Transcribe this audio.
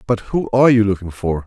But who are you looking for?